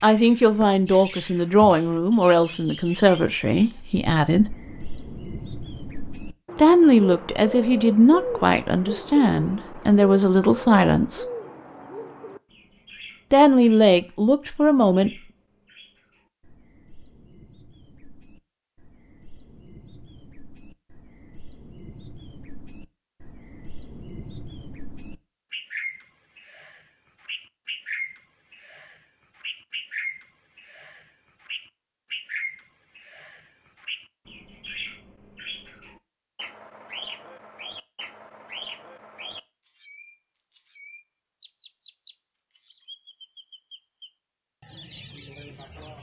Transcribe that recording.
"I think you'll find Dorcas in the drawing-room, or else in the conservatory," he added. Stanley looked as if he did not quite understand, and there was a little silence. Stanley Lake looked for a moment.